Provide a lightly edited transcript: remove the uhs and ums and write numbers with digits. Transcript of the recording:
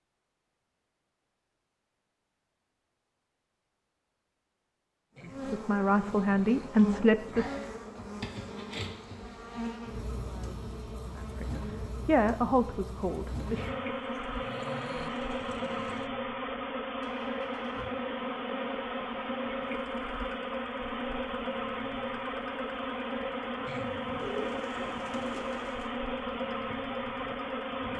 With my rifle handy and slip this. Yeah, a halt was called.